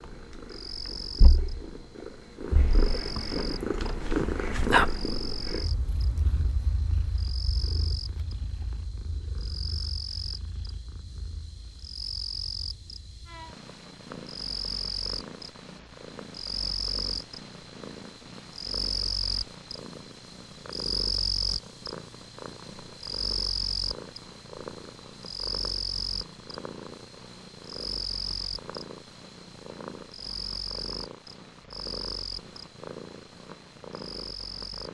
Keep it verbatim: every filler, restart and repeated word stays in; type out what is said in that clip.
(no speech)